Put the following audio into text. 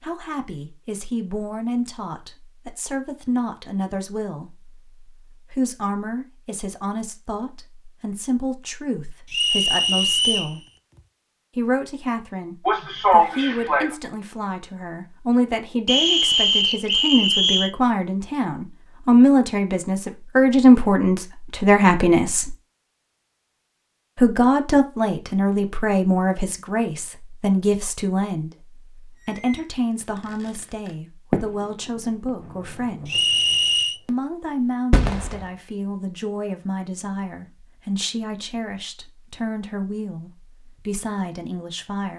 How happy is he born and taught that serveth not another's will, whose armor is his honest thought, and simple truth his utmost skill. He wrote to Catherine that he would instantly fly to her, only that he daily expected his attendance would be required in town, on military business of urgent importance to their happiness. Who God doth late and early pray more of his grace than gifts to lend, and entertains the harmless day with a well-chosen book or friend. Among thy mountains did I feel the joy of my desire, and she I cherished turned her wheel beside an English fire.